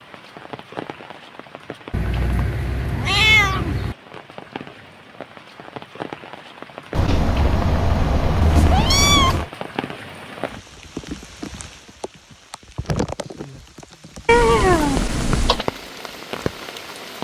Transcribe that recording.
(no speech)